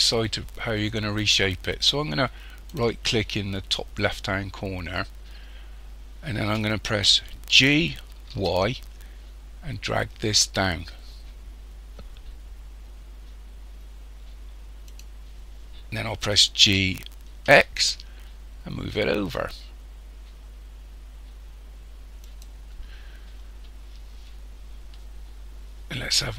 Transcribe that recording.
decide how you're going to reshape it. So I'm going to right click in the top left hand corner, and then I'm going to press G, Y, and drag this down. And then I'll press G, X, and move it over. And let's have